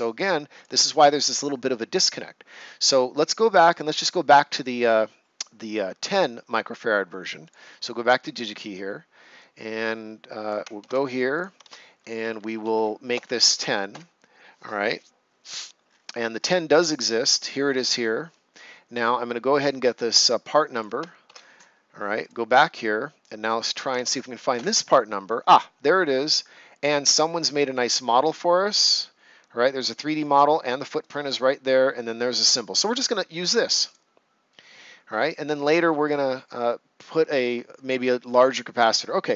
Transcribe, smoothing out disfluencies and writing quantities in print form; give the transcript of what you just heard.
So again, this is why there's this little bit of a disconnect. So let's go back and let's just go back to the 10 microfarad version. So go back to DigiKey here, and we'll go here, and we will make this 10. All right, and the 10 does exist. Here it is here. Now I'm going to go ahead and get this part number. All right, go back here, and now let's try and see if we can find this part number. Ah, there it is. And someone's made a nice model for us. All right, there's a 3D model, and the footprint is right there, and then there's a symbol. So we're just going to use this. All right, and then later we're going to put maybe a larger capacitor. Okay.